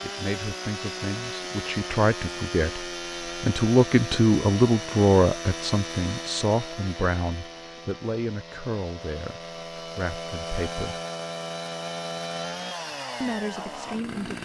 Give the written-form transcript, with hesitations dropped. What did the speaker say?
It made her think of things which she tried to forget, and to look into a little drawer at something soft and brown that lay in a curl there, wrapped in paper. Matters of extreme importance.